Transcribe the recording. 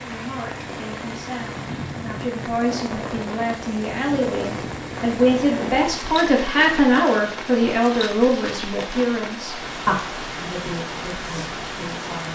remarked faintly sad, after the boys had been left in the alleyway, had waited the best part of half an hour for the elder Rover's reappearance. "Ah!" he repeated, with great sorrow.